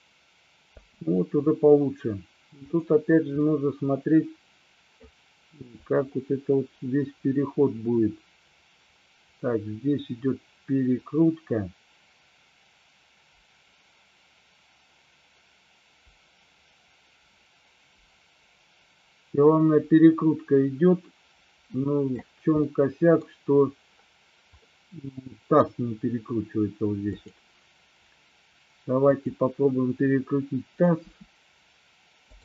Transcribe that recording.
Вот уже получше. Тут опять же нужно смотреть, как вот это вот весь переход будет. Так, здесь идет перекрутка. Главная перекрутка идет, но в чем косяк, что таз не перекручивается вот здесь. Давайте попробуем перекрутить таз.